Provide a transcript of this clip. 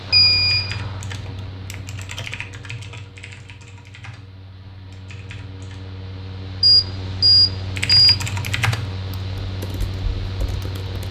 (no speech)